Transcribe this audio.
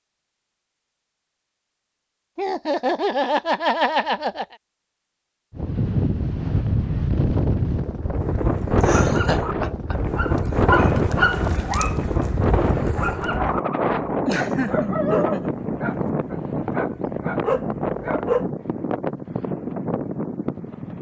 (no speech)